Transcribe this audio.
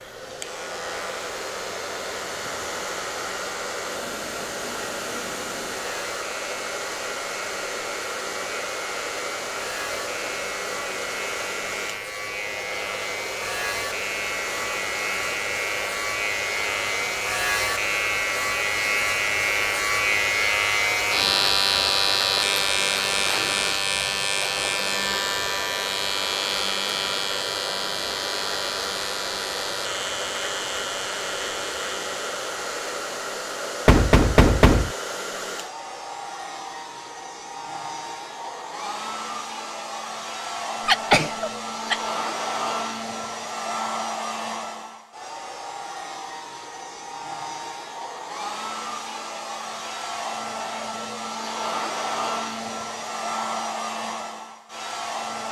(no speech)